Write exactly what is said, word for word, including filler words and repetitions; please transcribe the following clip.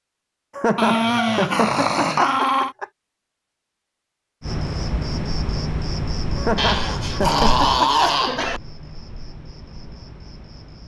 (no speech)